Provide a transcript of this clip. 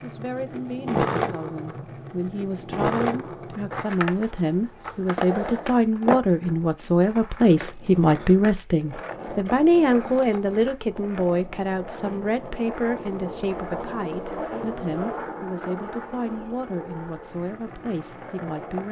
It was very convenient for Solomon, when he was traveling, to have someone with him who was able to find water in whatsoever place he might be resting. The bunny uncle and the little kitten boy cut out some red paper in the shape of a kite. With him, he was able to find water in whatsoever place he might be resting.